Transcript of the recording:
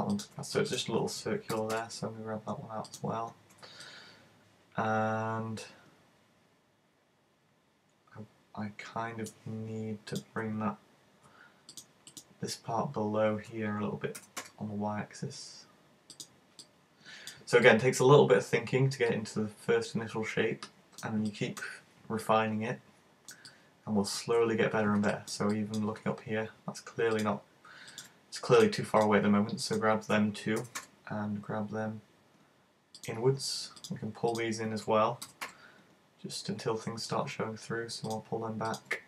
round. So it's just a little circular there, so I'm going to grab that one out as well. And I kind of need to bring this part below here a little bit on the y-axis. So again, it takes a little bit of thinking to get into the first initial shape, and then you keep refining it, and we'll slowly get better and better. So even looking up here, it's clearly too far away at the moment, so grab them too, and grab them inwards. We can pull these in as well, just until things start showing through, so we'll pull them back